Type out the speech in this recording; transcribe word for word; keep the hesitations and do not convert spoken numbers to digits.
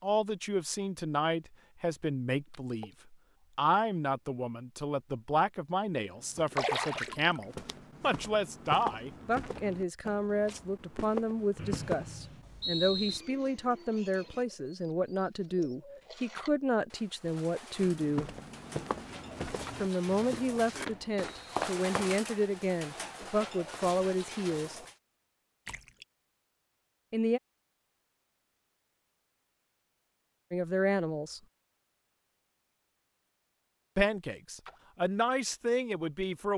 all that you have seen tonight has been make-believe. I'm not the woman to let the black of my nails suffer for such a camel, much less die. Buck and his comrades looked upon them with disgust, and though he speedily taught them their places and what not to do, he could not teach them what to do. From the moment he left the tent to when he entered it again, Buck would follow at his heels. In the of their animals. Pancakes. A nice thing it would be for a